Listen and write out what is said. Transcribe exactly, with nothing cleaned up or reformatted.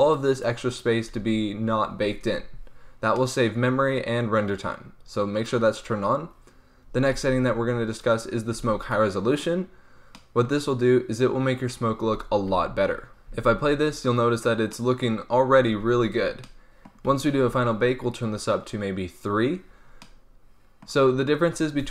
all of this extra space to be not baked in. That will save memory and render time, so make sure that's turned on. The next setting that we're going to discuss is the smoke high resolution. What this will do is it will make your smoke look a lot better. If I play this, you'll notice that it's looking already really good. Once we do a final bake, we'll turn this up to maybe three. So the differences between